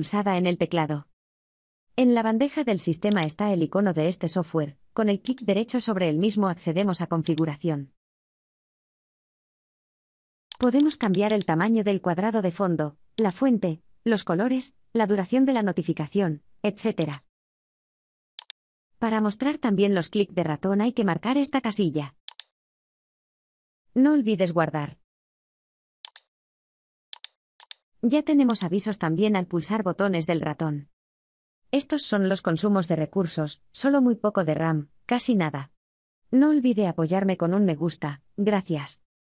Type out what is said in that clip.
pulsada en el teclado. En la bandeja del sistema está el icono de este software. Con el clic derecho sobre el mismo accedemos a configuración. Podemos cambiar el tamaño del cuadrado de fondo, la fuente, los colores, la duración de la notificación, etc. Para mostrar también los clics de ratón hay que marcar esta casilla. No olvides guardar. Ya tenemos avisos también al pulsar botones del ratón. Estos son los consumos de recursos, solo muy poco de RAM, casi nada. No olvide apoyarme con un me gusta, gracias.